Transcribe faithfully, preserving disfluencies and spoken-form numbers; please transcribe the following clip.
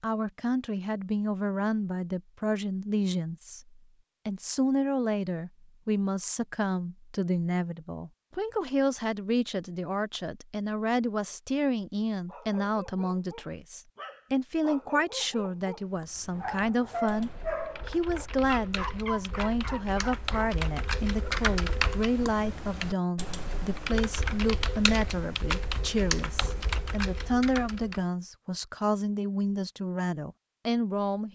our country had been overrun by the Prussian legions, and sooner or later we must succumb to the inevitable. Twinkleheels had reached the orchard and already was steering in and out among the trees. And feeling quite sure that it was some kind of fun, he was glad that he was going to have a part in it. In the cold, grey light of dawn, the place looked unutterably cheerless, and the thunder of the guns was causing the windows to rattle. In Rome